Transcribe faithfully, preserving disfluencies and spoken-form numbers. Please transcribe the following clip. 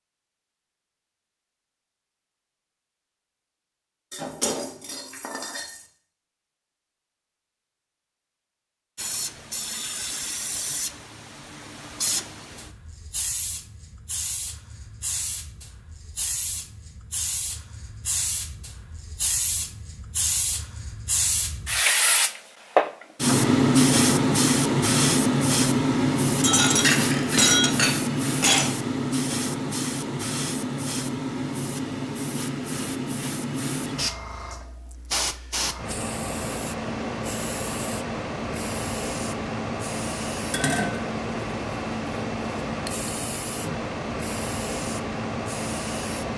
(no speech)